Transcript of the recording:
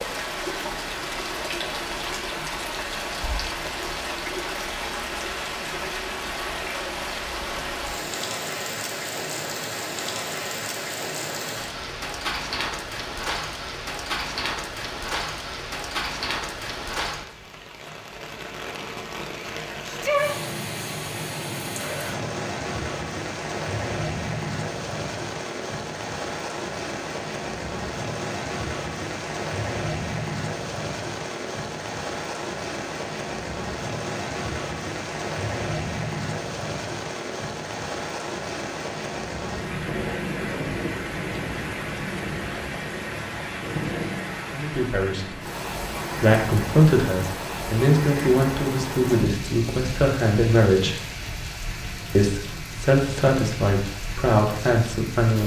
Paris. Black confronted her and instantly went to Mr. Willis to request her hand in marriage. His self-satisfied, proud, handsome, and